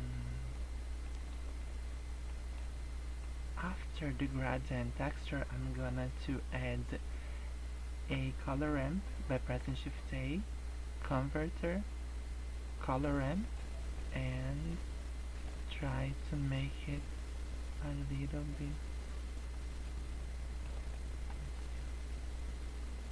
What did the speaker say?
After the gradient texture, I'm gonna add a color ramp by pressing Shift A, converter, color ramp, and try to make it a little bit